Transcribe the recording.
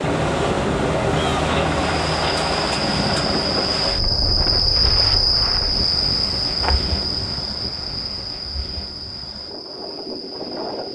(no speech)